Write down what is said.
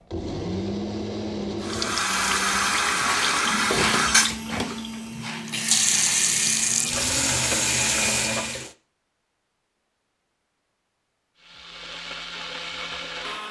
(no speech)